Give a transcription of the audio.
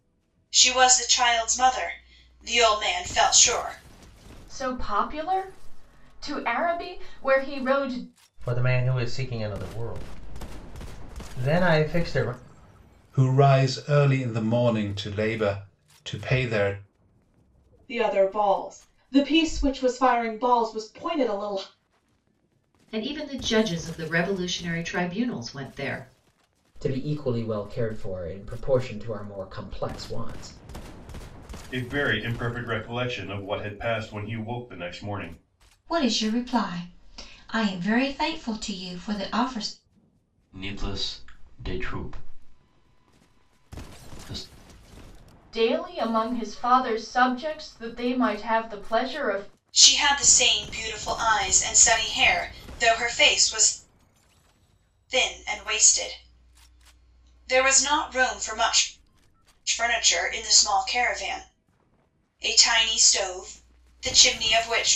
She was the child's mother, the old man felt sure. So popular? To Araby, where he rode... For the man who is seeking another world. Then I fixed her... Who rise early in the morning to labor, to pay their... The other balls. The piece which was firing balls was pointed a little... And even the judges of the revolutionary tribunals went there. To be equally well cared for in proportion to our more complex wants. A very imperfect recollection of what had passed when he woke the next morning. What is your reply? I am very thankful to you for the offers. Needless de troupe. Daily among his father's subjects, that they might have the pleasure of... She had the same beautiful eyes and sunny hair, though her face was thin and wasted. There was not room for much furniture in the small caravan. A tiny stove, the chimney of which